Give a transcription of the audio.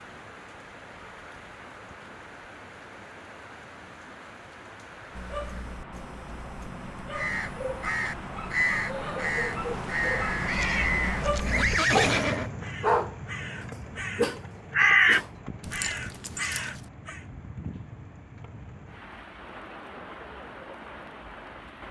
(no speech)